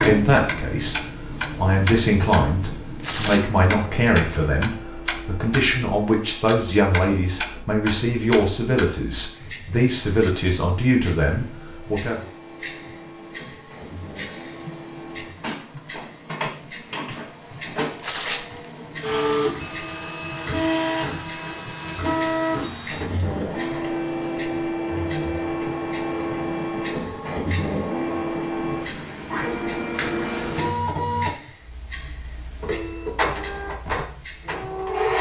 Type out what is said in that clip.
In that case, I am disinclined to make my not caring for them the condition on which those young ladies may receive your civilities. These civilities are due to them, whatever.